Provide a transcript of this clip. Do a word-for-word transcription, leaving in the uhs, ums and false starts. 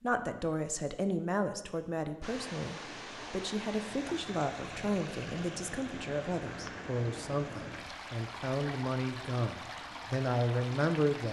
Not that Doris had any malice toward Mattie personally, but she had a freakish love of triumphing in the discomfiture of others. Or something, and found the money gone. Then I remembered that